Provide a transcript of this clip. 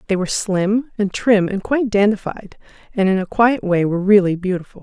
They were slim and trim and quite dandified, and in a quiet way were really beautiful.